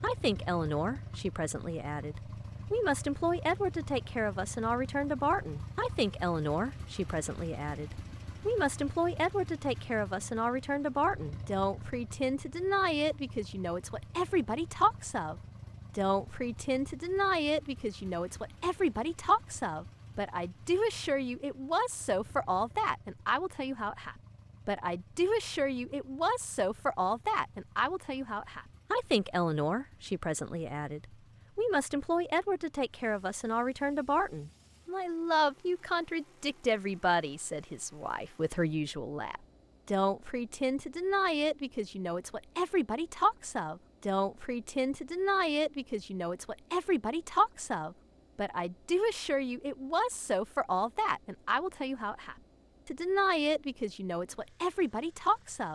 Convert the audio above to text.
I think, Eleanor, she presently added, we must employ Edward to take care of us in our return to Barton. I think, Eleanor, she presently added, we must employ Edward to take care of us in our return to Barton. Don't pretend to deny it, because you know it's what everybody talks of. Don't pretend to deny it, because you know it's what everybody talks of. But I do assure you it was so for all that, and I will tell you how it happened. But I do assure you it was so for all that, and I will tell you how it happened. I think, Eleanor, she presently added, we must employ Edward to take care of us in our return to Barton. My love, you contradict everybody, said his wife with her usual laugh. Don't pretend to deny it, because you know it's what everybody talks of. Don't pretend to deny it, because you know it's what everybody talks of. But I do assure you it was so for all that, and I will tell you how it happened. To deny it, because you know it's what everybody talks of.